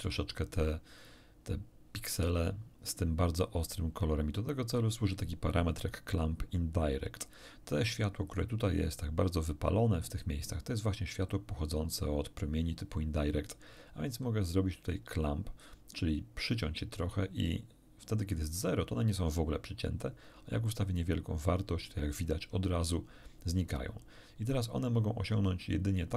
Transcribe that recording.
troszeczkę te piksele z tym bardzo ostrym kolorem i do tego celu służy taki parametr jak Clamp Indirect. To światło, które tutaj jest tak bardzo wypalone w tych miejscach, to jest właśnie światło pochodzące od promieni typu Indirect, a więc mogę zrobić tutaj clamp, czyli przyciąć je trochę i wtedy, kiedy jest 0, to one nie są w ogóle przycięte, a jak ustawię niewielką wartość, to jak widać od razu znikają. I teraz one mogą osiągnąć jedynie